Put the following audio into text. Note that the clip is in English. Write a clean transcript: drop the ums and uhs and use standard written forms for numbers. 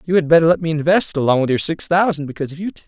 you had better let me invest along with your $6,000, because if you